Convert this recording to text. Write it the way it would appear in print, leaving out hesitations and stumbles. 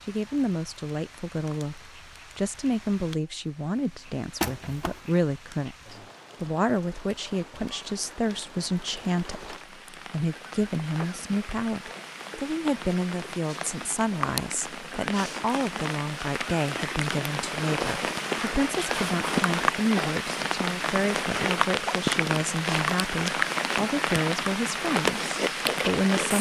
She gave him the most delightful little look, just to make him believe she wanted to dance with him, but really couldn't. The water with which he had quenched his thirst was enchanted, and had given him this new power. Billy had been in the field since sunrise, but not all of the long bright day had been given to labor. The princess could not find any words to tell the fairies how grateful she was and how happy. All the fairies were his friends, but when the sun